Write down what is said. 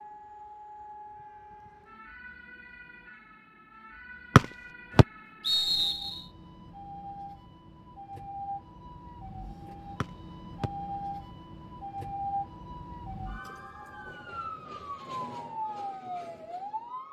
(no speech)